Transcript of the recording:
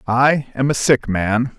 I am a sick man.